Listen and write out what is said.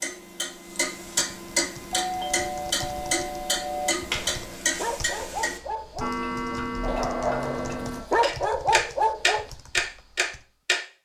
(no speech)